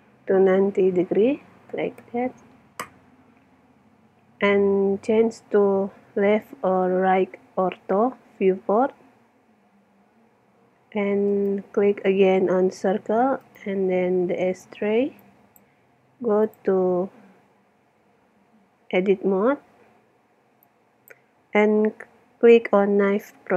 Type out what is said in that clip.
to 90 degrees like that, and change to left or right ortho viewport, and click again on circle and then the ashtray. Go to edit mode and click on knife